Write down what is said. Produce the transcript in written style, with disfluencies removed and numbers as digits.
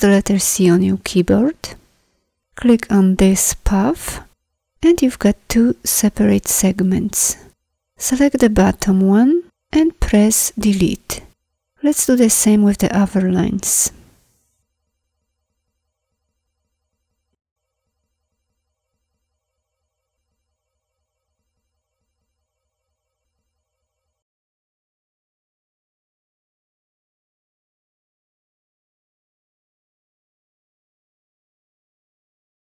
the letter C on your keyboard, click on this path, and you've got two separate segments. Select the bottom one and press delete. Let's do the same with the other lines.